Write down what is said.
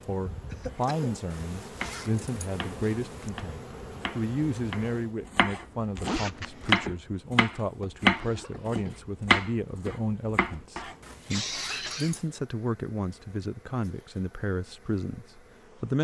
For fine sermons, Vincent had the greatest contempt. He would use his merry wit to make fun of the pompous preachers whose only thought was to impress their audience with an idea of their own eloquence. Vincent set to work at once to visit the convicts in the Paris prisons.